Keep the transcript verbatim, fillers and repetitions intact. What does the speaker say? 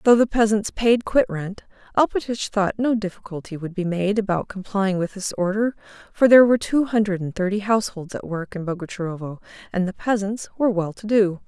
Though the peasants paid quit-rent, Alpátych thought no difficulty would be made about complying with this order, for there were two hundred and thirty households at work in Bogucharovo, and the peasants were well-to-do.